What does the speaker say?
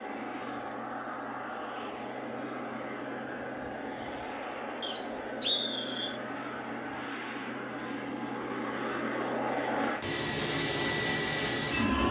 (no speech)